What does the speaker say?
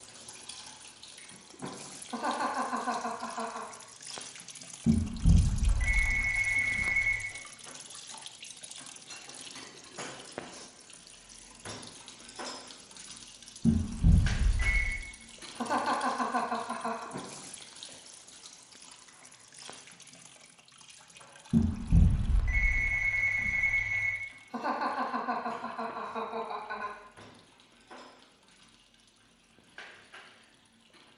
(no speech)